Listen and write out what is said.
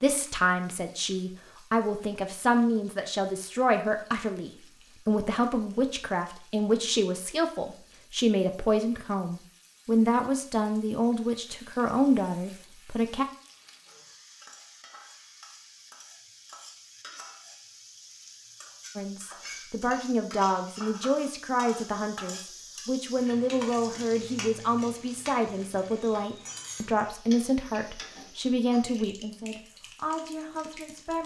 "This time," said she, "I will think of some means that shall destroy her utterly." And with the help of witchcraft, in which she was skillful, she made a poisoned comb. When that was done, the old witch took her own daughter, put a cap the barking of dogs and the joyous cries of the hunters, which when the little roe heard, he was almost beside himself with delight. Drop's innocent heart, she began to weep and said, "Ah, dear huntsman, spare